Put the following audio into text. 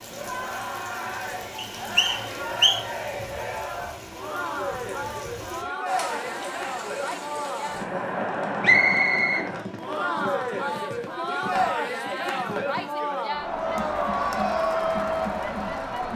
(no speech)